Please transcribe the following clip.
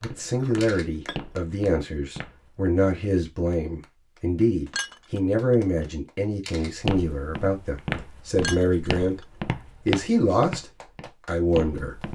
The singularity of the answers were not his blame. Indeed, he never imagined anything singular about them, said Mary Grant. Is he lost? I wonder.